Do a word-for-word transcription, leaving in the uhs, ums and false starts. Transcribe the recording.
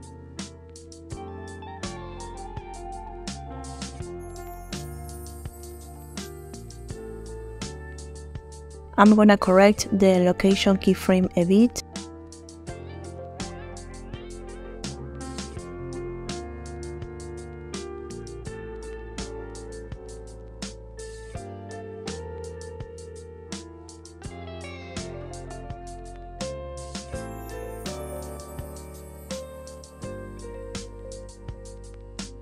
I'm gonna correct the location keyframe a bit.